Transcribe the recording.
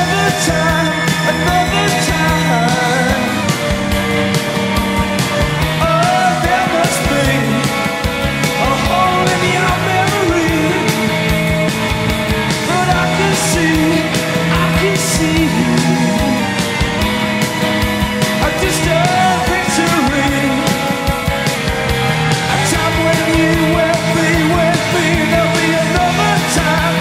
(no speech)